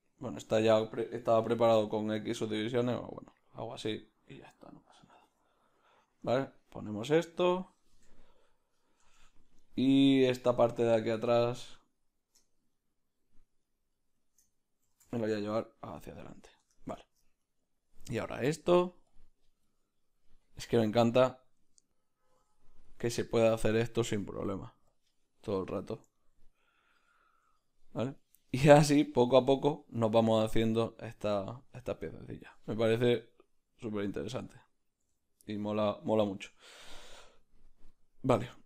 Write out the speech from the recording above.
Bueno, estaba preparado con X subdivisiones, o bueno, hago así y ya está, no pasa nada. Vale, ponemos esto. Y esta parte de aquí atrás me lo voy a llevar hacia adelante. Vale. Y ahora esto. Es que me encanta que se pueda hacer esto sin problema. Todo el rato. ¿Vale? Y así, poco a poco, nos vamos haciendo esta piececilla. Me parece súper interesante. Y mola mucho. Vale.